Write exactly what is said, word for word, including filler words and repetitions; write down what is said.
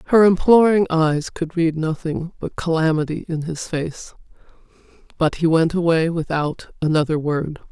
Her imploring eyes could read nothing but calamity in his face, but he went away without another word.